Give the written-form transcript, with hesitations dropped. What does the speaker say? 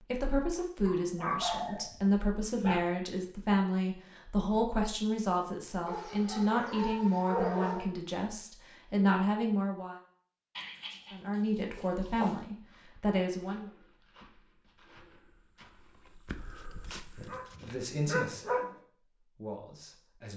If the purpose of food is nourishment, and the purpose of marriage is the family, the whole question resolves itself into not eating more than one can digest, and not having more wives than are needed for the family. That is, one woman. This intimacy was, as